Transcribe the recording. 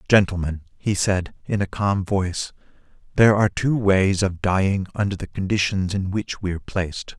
"Gentlemen," he said in a calm voice, "there are 2 ways of dying under the conditions in which we are placed.